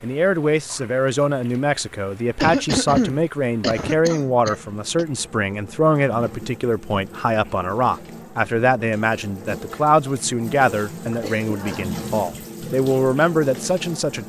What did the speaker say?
In the arid wastes of Arizona and New Mexico, the Apaches sought to make rain by carrying water from a certain spring and throwing it on a particular point high up on a rock. After that, they imagined that the clouds would soon gather and that rain would begin to fall. They will remember that such and such a